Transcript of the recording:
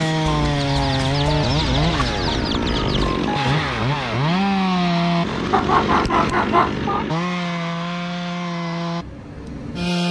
(no speech)